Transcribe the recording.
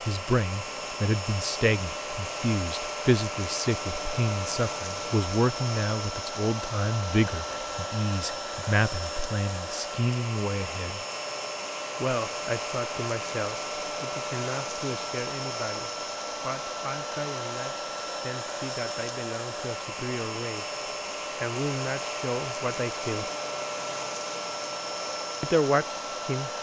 His brain, that had been stagnant, confused, physically sick with pain and suffering, was working now with its old time vigor and ease, mapping, planning, scheming away ahead. "Well," I thought to myself, "it is enough to scare anybody, but I'll try and let them see that I belong to a superior race, and will not show what I feel." Peter watched him